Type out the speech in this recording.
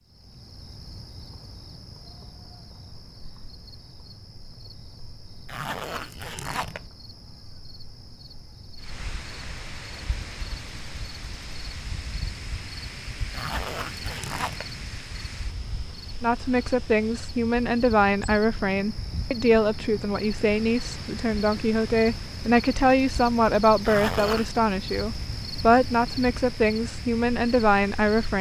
Not to mix up things, human and divine, I refrain. A great deal of truth in what you say, niece, returned Don Quixote, and I could tell you somewhat about birth that would astonish you. But, not to mix up things, human and divine, I refrain.